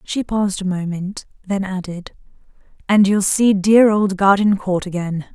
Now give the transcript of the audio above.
She paused a moment, then added, "And you'll see dear old Garden Court again."